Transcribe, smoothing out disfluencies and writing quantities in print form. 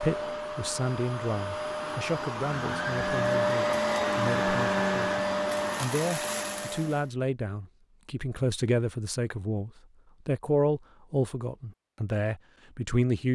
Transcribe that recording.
pit was sandy and dry. A shock of brambles fell upon their heads and made a painful circle. And there the two lads lay down, keeping close together for the sake of warmth, their quarrel all forgotten. And there, between the huge